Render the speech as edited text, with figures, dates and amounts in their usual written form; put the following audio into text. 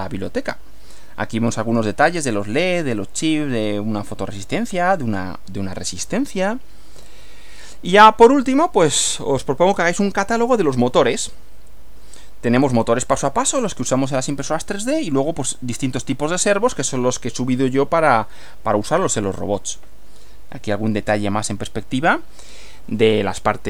biblioteca. Aquí vemos algunos detalles de los LED, de los chips, de una fotorresistencia, de una resistencia. Y ya por último, pues os propongo que hagáis un catálogo de los motores. Tenemos motores paso a paso, los que usamos en las impresoras 3D, y luego pues distintos tipos de servos, que son los que he subido yo para usarlos en los robots. Aquí algún detalle más en perspectiva de las partes